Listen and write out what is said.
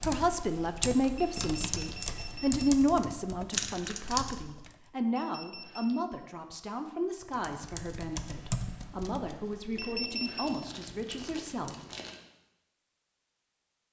Her husband left her magnificent estate and an enormous amount of funded property. And now a mother drops down from the skies for her benefit. A mother who is reported to be almost as rich as herself.